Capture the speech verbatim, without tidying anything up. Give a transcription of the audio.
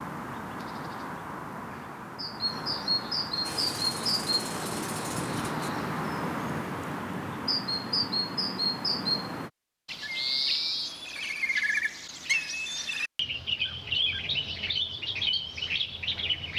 (no speech)